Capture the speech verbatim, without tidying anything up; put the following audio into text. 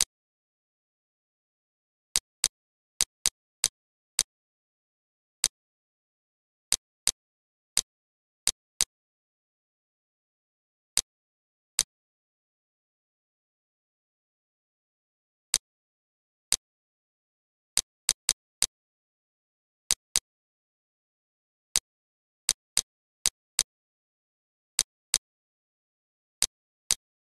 (no speech)